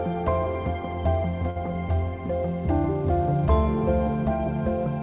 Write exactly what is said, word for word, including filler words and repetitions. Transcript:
(no speech)